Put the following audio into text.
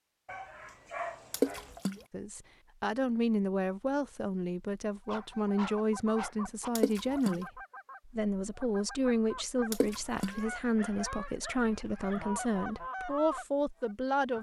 I don't mean in the way of wealth only, but of what one enjoys most in society generally. Then there was a pause, during which Silverbridge sat with his hands in his pockets, trying to look unconcerned. Pour forth the blood of